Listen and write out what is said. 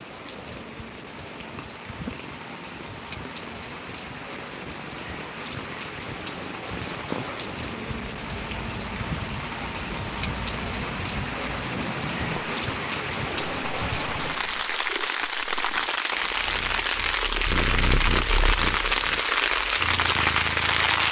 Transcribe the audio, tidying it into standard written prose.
(no speech)